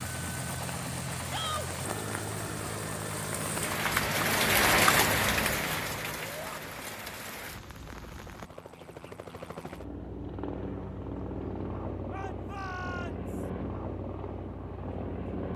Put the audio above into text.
(no speech)